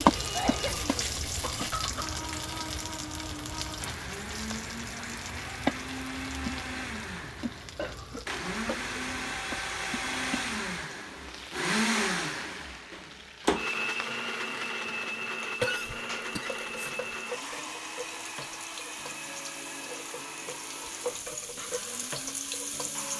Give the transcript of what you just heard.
(no speech)